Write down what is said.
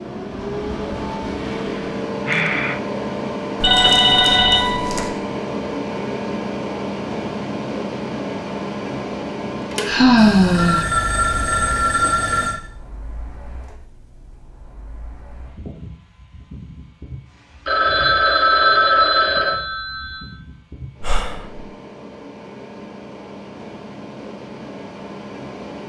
(no speech)